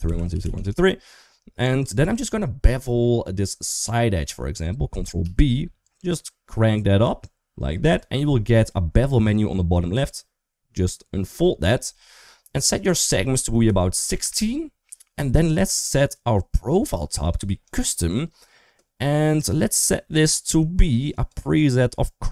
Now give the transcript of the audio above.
3, 1, 2, 3, 1, 2, 3. And then I'm just gonna bevel this side edge, for example. Control B, just crank that up like that, and you will get a bevel menu on the bottom left. Just unfold that and set your segments to be about 16. And then let's set our profile top to be custom. And let's set this to be a preset of